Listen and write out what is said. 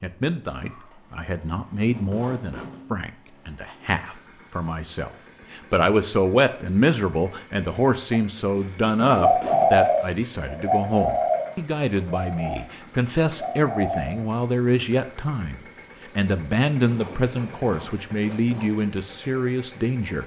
At midnight I had not made more than $1.5 francs for myself, but I was so wet and miserable, and the horse seemed so done up, that I decided to go home. Be guided by me, confess everything while there is yet time, and abandon the present course which may lead you into serious danger.